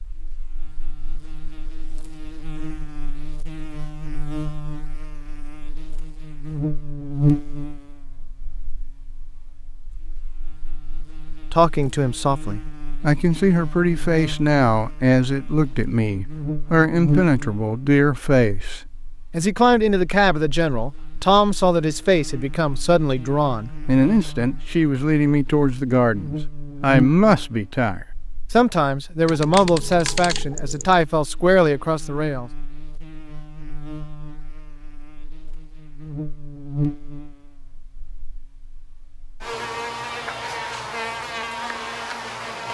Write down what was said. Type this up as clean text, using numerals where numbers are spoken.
Talking to him softly. I can see her pretty face now as it looked at me. Her impenetrable, dear face. As he climbed into the cab of the General, Tom saw that his face had become suddenly drawn. In an instant, she was leading me towards the gardens. I must be tired. Sometimes there was a mumble of satisfaction as the tie fell squarely across the rails.